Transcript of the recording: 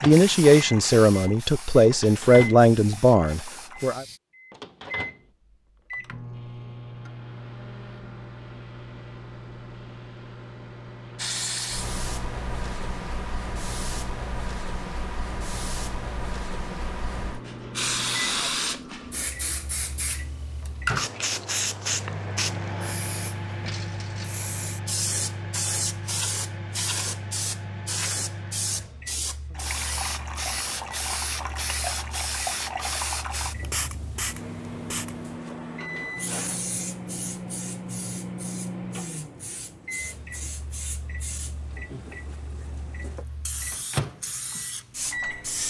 The initiation ceremony took place in Fred Langdon's barn, where